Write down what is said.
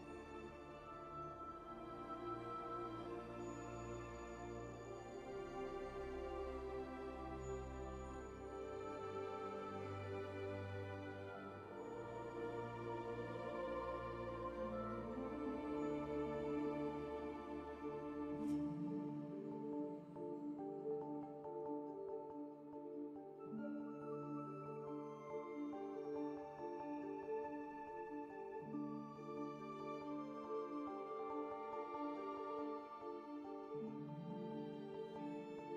(no speech)